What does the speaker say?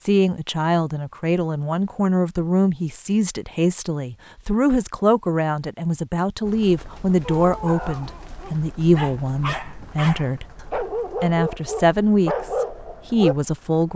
Seeing a child in a cradle in one corner of the room, he seized it hastily, threw his cloak around it, and was about to leave when the door opened and the evil one entered. And after 7 weeks he was a full